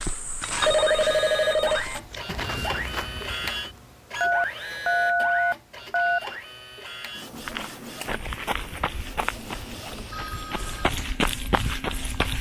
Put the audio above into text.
(no speech)